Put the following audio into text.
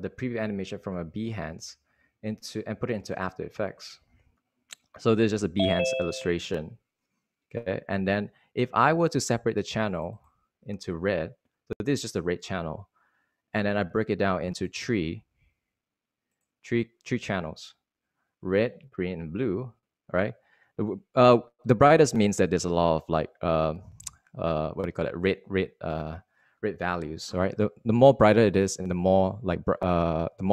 the preview animation from a Behance and put it into After Effects. So this is just a Behance illustration. Okay, and then if I were to separate the channel into red, so this is just a red channel, and then I break it down into three channels, red, green, and blue. All right. The brightest means that there's a lot of like what do you call it, red values. All right. The more brighter it is, and the more like the more